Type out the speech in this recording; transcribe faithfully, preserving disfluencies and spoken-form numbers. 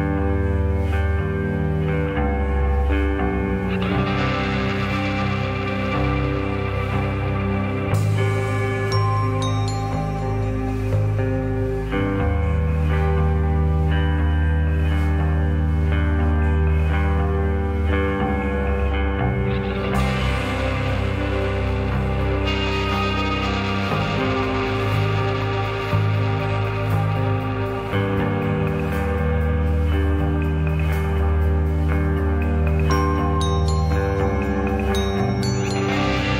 (no speech)